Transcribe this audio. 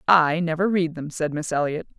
"I never read them," said Miss Elliot.